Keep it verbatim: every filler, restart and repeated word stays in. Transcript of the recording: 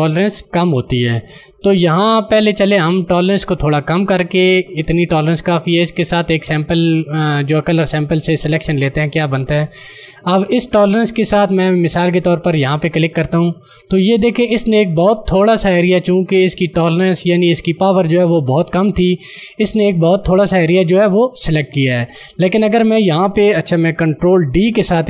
Tolerance कम होती है। तो यहाँ पहले चले हम टॉलरेंस को थोड़ा कम करके, इतनी टॉलरेंस काफ़ी है, इसके साथ एक सैंपल जो कलर सैंपल से सिलेक्शन लेते हैं क्या बनता है। अब इस टॉलरेंस के साथ मैं मिसाल के तौर पर यहाँ पे क्लिक करता हूँ तो ये देखें इसने एक बहुत थोड़ा सा एरिया, चूँकि इसकी टॉलरेंस यानी इसकी पावर जो है वो बहुत कम थी, इसने एक बहुत थोड़ा सा एरिया जो है वो सिलेक्ट किया है। लेकिन अगर मैं यहाँ पे अच्छा मैं कंट्रोल डी के साथ